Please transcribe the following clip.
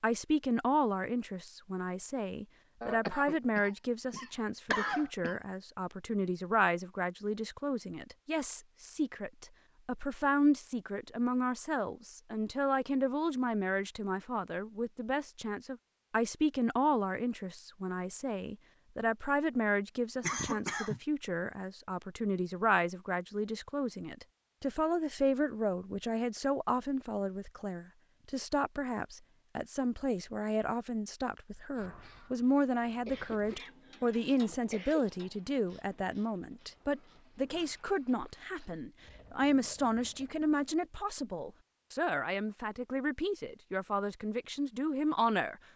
I speak in all our interests when I say that a private marriage gives us a chance for the future, as opportunities arise, of gradually disclosing it. Yes, secret. A profound secret among ourselves, until I can divulge my marriage to my father with the best chance of... I speak in all our interests when I say that a private marriage gives us a chance for the future, as opportunities arise, of gradually disclosing it. To follow the favourite road which I had so often followed with Clara, to stop perhaps at some place where I had often stopped with her, was more than I had the courage or the insensibility to do at that moment. But the case could not happen. I am astonished you can imagine it possible. Sir, I emphatically repeat it. Your father's convictions do him honour.